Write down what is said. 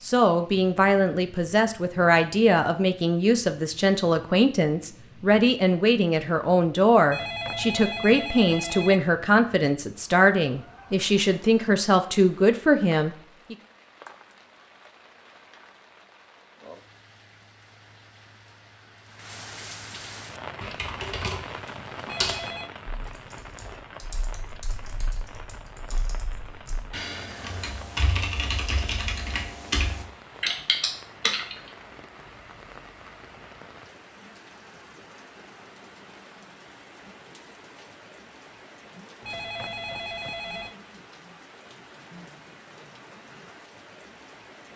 So, being violently possessed with her idea of making use of this gentle acquaintance, ready and waiting at her own door, she took great pains to win her confidence at starting. If she should think herself too good for him,